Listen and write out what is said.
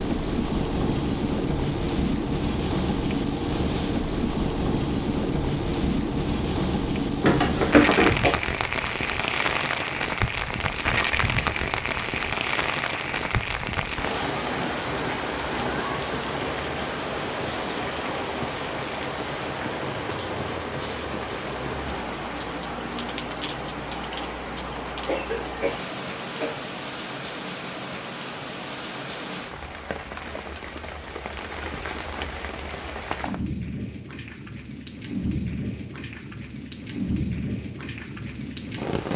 (no speech)